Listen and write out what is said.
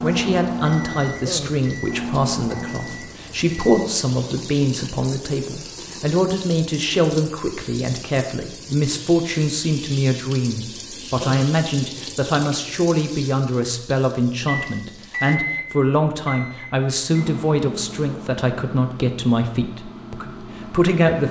When she had untied the string which fastened the cloth, she poured some of the beans upon the table, and ordered me to shell them quickly and carefully. The misfortune seemed to me a dream, but I imagined that I must surely be under a spell of enchantment, and for a long time I was so devoid of strength that I could not get to my feet. Putting out the